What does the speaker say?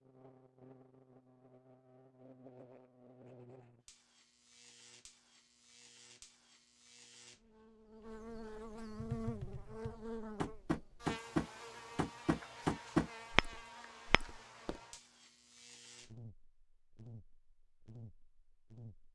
(no speech)